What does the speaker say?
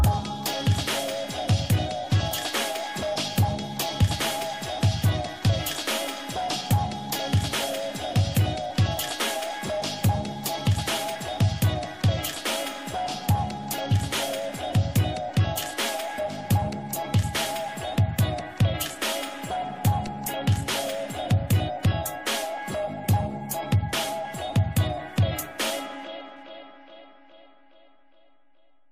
(no speech)